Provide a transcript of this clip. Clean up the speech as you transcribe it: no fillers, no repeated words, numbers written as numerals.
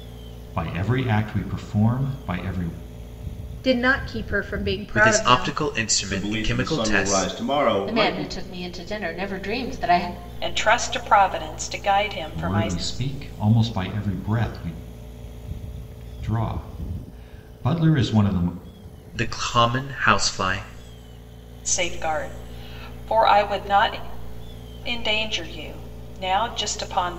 By every act we perform, by every... Did not keep her from being proud of them. With his optical instrument, chemical tests... Tomorrow. The man who took me into dinner never dreamed that I had... And trust to Providence to guide him for my... We speak, almost by every breath we draw. Butler is one of them. The common housefly. Safeguard. For I would not endanger you. Now, just upon